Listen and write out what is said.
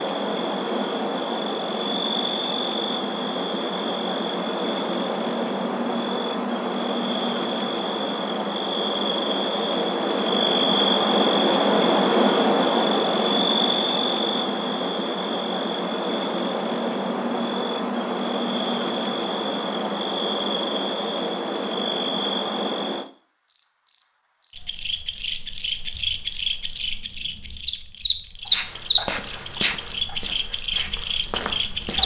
(no speech)